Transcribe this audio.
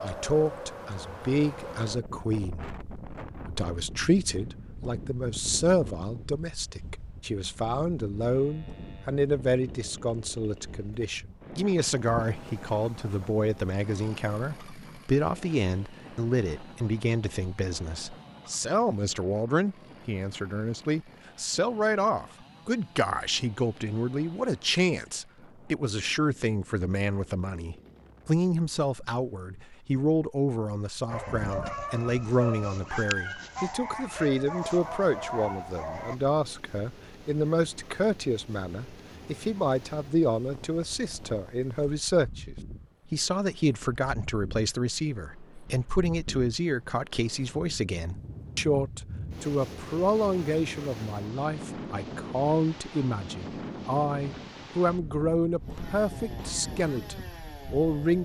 I talked as big as a queen, but I was treated like the most servile domestic. She was found alone and in a very disconsolate condition. "Give me a cigar," he called to the boy at the magazine counter, bit off the end, lit it, and began to think business. "Sell, Mr. Waldron," he answered earnestly. "Sell right off." Good gosh, he gulped inwardly, what a chance. It was a sure thing for the man with the money. Flinging himself outward, he rolled over on the soft ground and lay groaning on the prairie. He took the freedom to approach one of them and ask her, in the most courteous manner, if he might have the honor to assist her in her researches. He saw that he had forgotten to replace the receiver, and putting it to his ear caught Casey's voice again. "Short to a prolongation of my life I can't imagine. I, who am grown a perfect skeleton, all wrinkled